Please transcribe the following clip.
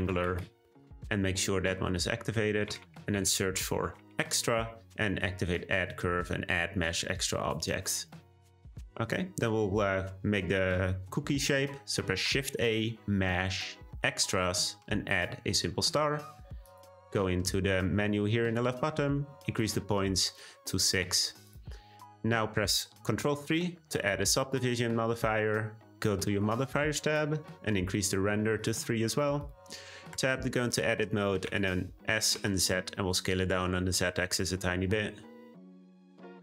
and make sure that one is activated, and then search for extra and activate add curve and add mesh extra objects. Okay, then we'll make the cookie shape. So press Shift A, mesh, extras, and add a simple star. Go into the menu here in the left bottom, increase the points to 6. Now press Ctrl 3 to add a subdivision modifier. Go to your modifiers tab and increase the render to 3 as well. Tap to go into edit mode and then S and Z, and we'll scale it down on the Z axis a tiny bit.